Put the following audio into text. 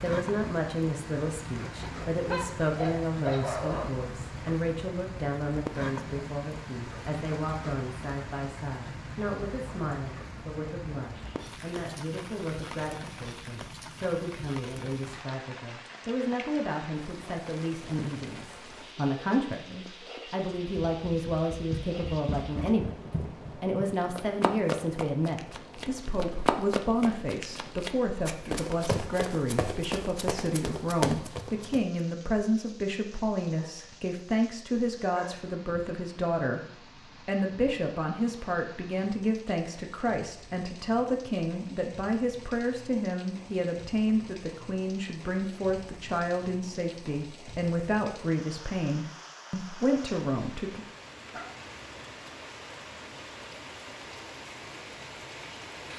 There was not much in this little speech, but it was spoken in a low, sweet voice, and Rachel looked down on the ferns before her feet as they walked on side by side, not with a smile, but with a blush, and that beautiful look of gratification, so becoming and indescribable. There was nothing about him to excite the least uneasiness. On the contrary, I believe he liked me as well as he was capable of liking anybody, and it was now 7 years since we had met. This pope was Boniface, the fourth after the Blessed Gregory, Bishop of the city of Rome. The king, in the presence of Bishop Paulinus, gave thanks to his gods for the birth of his daughter, and the bishop, on his part, began to give thanks to Christ, and to tell the king that by his prayers to him he had obtained that the queen should bring forth the child in safety, and without grievous pain, went to Rome to